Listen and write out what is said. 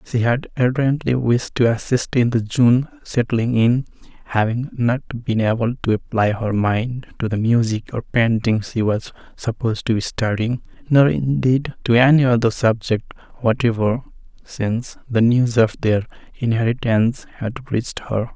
She had ardently wished to assist in the June settling in, having not been able to apply her mind to the music or painting she was supposed to be studying, nor indeed to any other subject whatever, since the news of their inheritance had reached her.